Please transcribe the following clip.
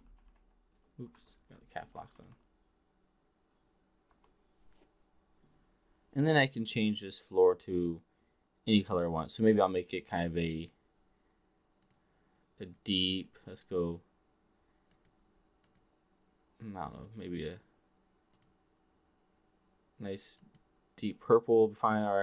Oops, got the cap locks on. And then I can change this floor to any color I want. So maybe I'll make it kind of a deep, let's go, I don't know, maybe a nice deep purple will be fine. All right.